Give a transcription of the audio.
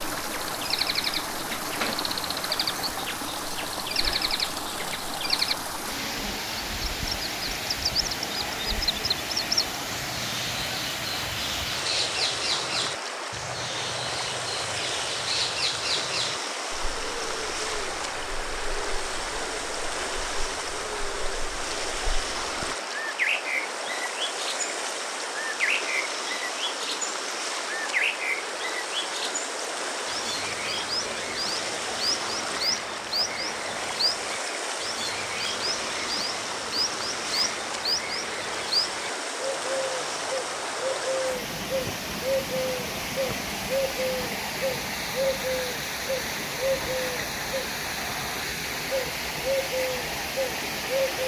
(no speech)